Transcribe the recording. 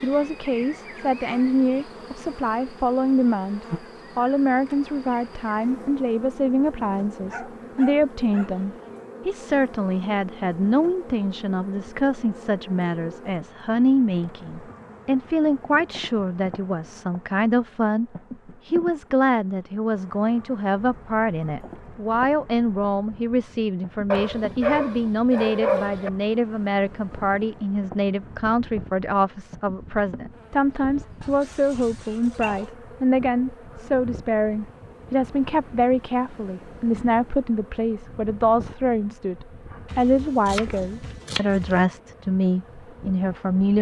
It was a case, said the engineer, of supply following demand. All Americans required time and labor-saving appliances, and they obtained them. He certainly had no intention of discussing such matters as honey-making, and feeling quite sure that it was some kind of fun, he was glad that he was going to have a part in it. While in Rome, he received information that he had been nominated by the Native American Party in his native country for the office of president. Sometimes he was so hopeful and bright, and again so despairing. It has been kept very carefully, and is now put in the place where the doll's throne stood a little while ago. Letter addressed to me in her familiar